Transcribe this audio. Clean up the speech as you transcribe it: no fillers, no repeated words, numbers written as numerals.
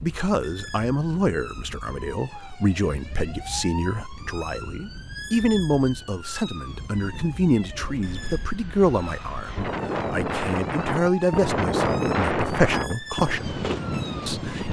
Because I am a lawyer, Mr. Armadale, rejoined Pedgift Sr. dryly. Even in moments of sentiment under convenient trees with a pretty girl on my arm, I can't entirely divest myself of my professional caution.